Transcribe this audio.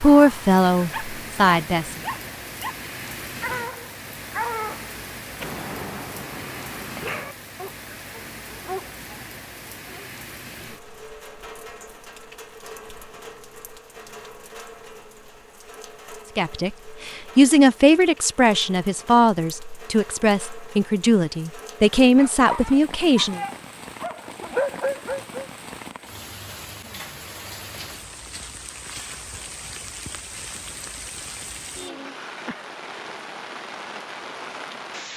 Poor fellow, sighed Bessie. Skeptic, using a favorite expression of his father's to express incredulity, they came and sat with me occasionally.